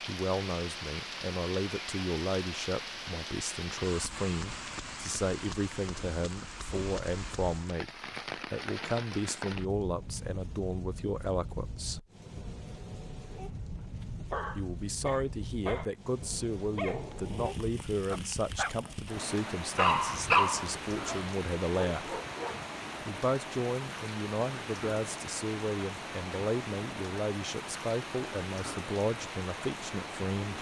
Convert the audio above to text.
who well knows me, and I leave it to your ladyship, my best and truest friend, to say everything to him for and from me. It will come best from your lips and adorned with your eloquence. You will be sorry to hear that good Sir William did not leave her in such comfortable circumstances as his fortune would have allowed. We both join in united regards to Sir William, and believe me, your ladyship's faithful and most obliged and affectionate friend,